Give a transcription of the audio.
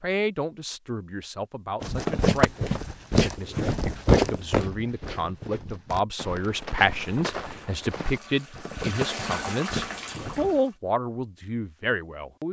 "Pray don't disturb yourself about such a trifle," said Mr. Pickwick, observing the conflict of Bob Sawyer's passions, as depicted in his countenance. "Cold water will do very well.